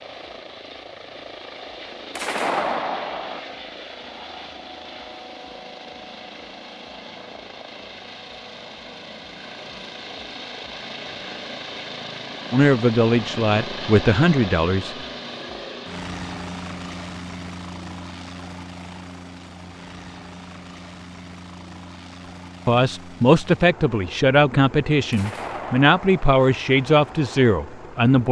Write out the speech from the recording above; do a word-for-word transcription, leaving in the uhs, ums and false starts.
Owner of a village lot with a hundred dollars. Cost most effectively shut out competition. Monopoly power shades off to zero on the board.